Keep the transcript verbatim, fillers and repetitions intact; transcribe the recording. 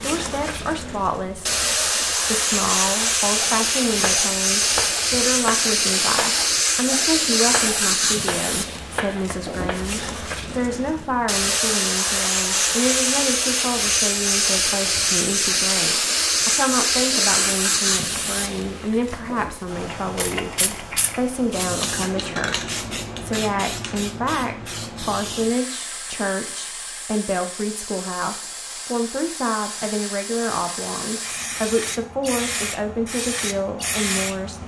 Your steps are spotless. The small, old-fashioned window panes glitter like looking glass. I must make you welcome to my studio, said Missus Graham. There is no fire in the sitting room today, and it is rather too cold to show you into a place with an empty grate. I shall not think about going to next spring, and then perhaps I may trouble you with facing down upon the church, so that, in fact, parsonage, church, and Belfry Schoolhouse form three sides of an irregular oblong, of which the fourth is open to the fields and moors